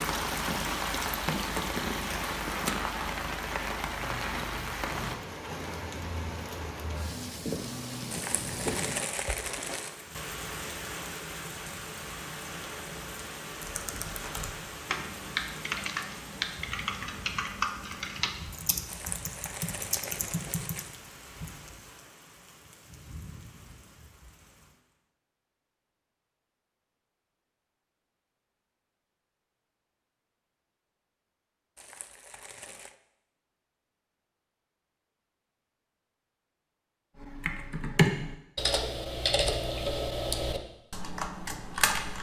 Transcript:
(no speech)